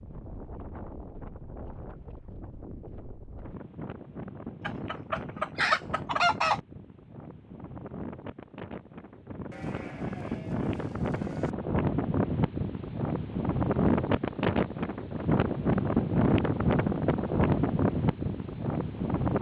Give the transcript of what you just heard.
(no speech)